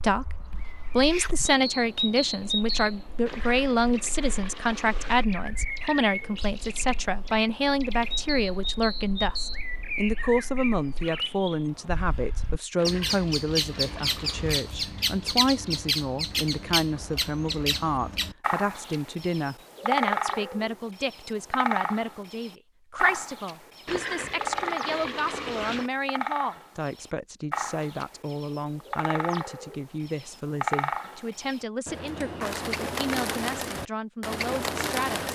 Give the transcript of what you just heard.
Doc blames the sanitary conditions in which our gray-lunged citizens contract adenoids, pulmonary complaints, etc. by inhaling the bacteria which lurk in dust. In the course of a month he had fallen into the habit of strolling home with Elizabeth after church, and twice Mrs. North, in the kindness of her motherly heart, had asked him to dinner. Then outspake Medical Dick to his comrade Medical Davy. "Christicle! Who's this excrement yellow gospeler on the Marion Hall?" I expected he'd say that all along, and I wanted to give you this for Lizzie. To attempt illicit intercourse with a female domestic drawn from the lowest strata